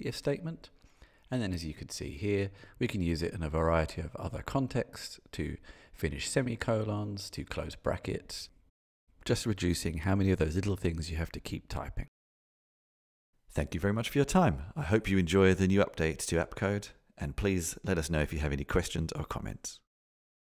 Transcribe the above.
if statement. And then as you can see here, we can use it in a variety of other contexts to finish semicolons, to close brackets, just reducing how many of those little things you have to keep typing. Thank you very much for your time. I hope you enjoy the new update to AppCode, and please let us know if you have any questions or comments.